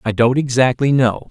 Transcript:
I don't exactly know.